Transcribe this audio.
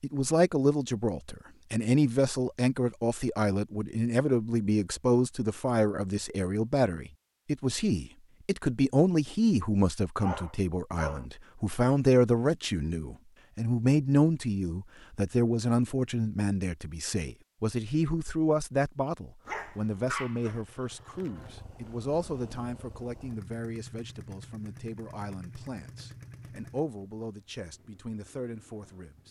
It was like a little Gibraltar, and any vessel anchored off the islet would inevitably be exposed to the fire of this aerial battery. It was he. It could be only he who must have come to Tabor Island, who found there the wretch you knew, and who made known to you that there was an unfortunate man there to be saved. Was it he who threw us that bottle when the vessel made her first cruise? It was also the time for collecting the various vegetables from the Tabor Island plants, an oval below the chest between the third and fourth ribs.